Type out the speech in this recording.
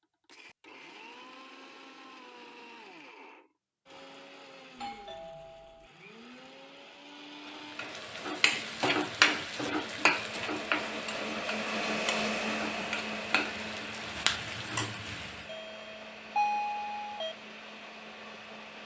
(no speech)